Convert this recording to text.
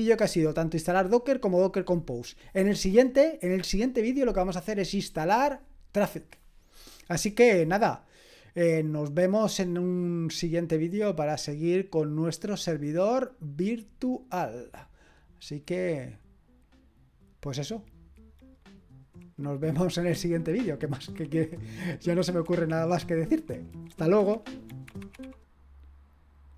que ha sido tanto instalar Docker como Docker Compose. En el siguiente vídeo lo que vamos a hacer es instalar Traefik. Así que nada, nos vemos en un siguiente vídeo para seguir con nuestro servidor virtual. Así que, pues eso. Nos vemos en el siguiente vídeo. ¿Qué más? Ya no se me ocurre nada más que decirte. Hasta luego.